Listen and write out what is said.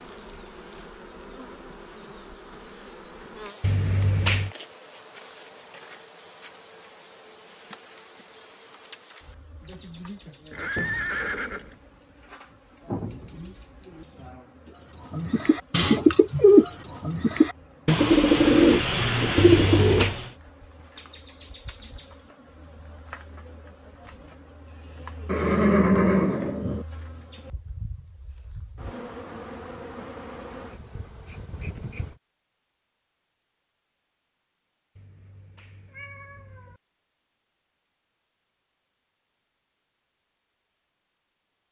(no speech)